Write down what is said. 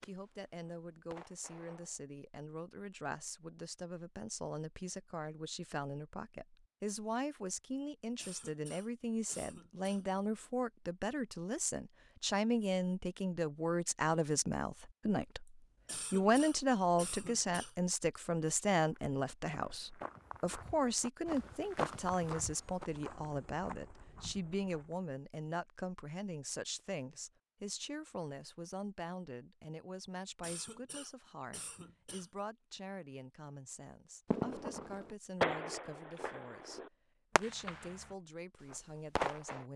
He hoped that Edna would go to see her in the city and wrote her address with the stub of a pencil on a piece of card which she found in her pocket. His wife was keenly interested in everything he said, laying down her fork the better to listen, chiming in, taking the words out of his mouth. Good night. He went into the hall, took his hat and stick from the stand, and left the house. Of course, he couldn't think of telling Mrs. Pontellier all about it, she being a woman and not comprehending such things. His cheerfulness was unbounded, and it was matched by his goodness of heart, his broad charity and common sense. Office carpets and rugs covered the floors. Rich and tasteful draperies hung at doors and windows.